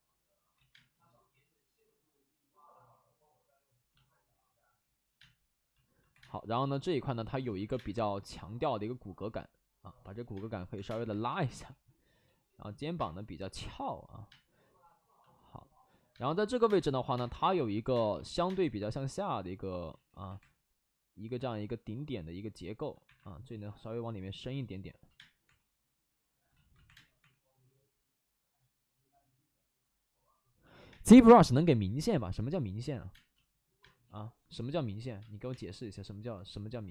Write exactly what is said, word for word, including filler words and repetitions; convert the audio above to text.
好，然后呢这一块呢，它有一个比较强调的一个骨骼感啊，把这骨骼感可以稍微的拉一下，然后肩膀呢比较翘啊。好，然后在这个位置的话呢，它有一个相对比较向下的一个啊一个这样一个顶点的一个结构啊，这里呢稍微往里面深一点点。ZBrush 能给明线吧？什么叫明线啊？啊，什么叫明线？你给我解释一下，什么叫什么叫明？